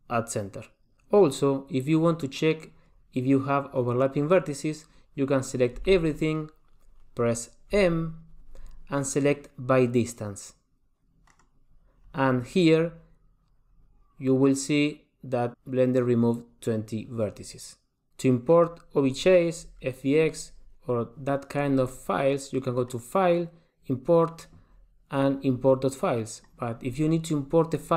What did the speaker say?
at center. Also, if you want to check if you have overlapping vertices, you can select everything, press M, and select by distance. And here you will see that Blender removed 20 vertices. To import OBJs, FBX, or that kind of files, you can go to File, Import, and Import.files. But if you need to import a file